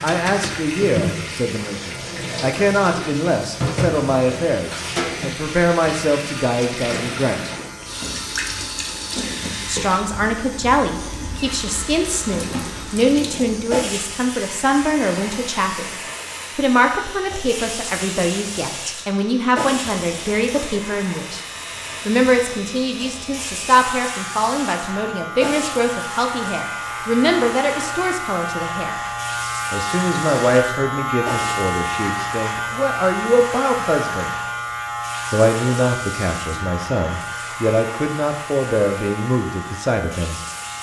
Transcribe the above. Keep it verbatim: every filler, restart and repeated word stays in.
I ask a year, said the merchant. I cannot, in less, settle my affairs, and prepare myself to die without regret. Strong's Arnica jelly keeps your skin smooth. No need to endure the discomfort of sunburn or winter chapping. Put a mark upon a paper for every bow you get, and when you have one hundred, bury the paper in wood. Remember its continued use tends to stop hair from falling by promoting a vigorous growth of healthy hair. Remember that it restores color to the hair. As soon as my wife heard me give this order, she exclaimed, "What are you about, husband?" Though I knew not the calf was my son, yet I could not forbear being moved at the sight of him.